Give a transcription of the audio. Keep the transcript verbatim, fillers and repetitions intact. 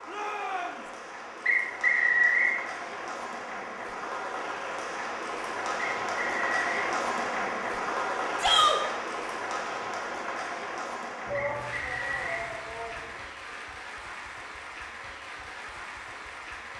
(no speech)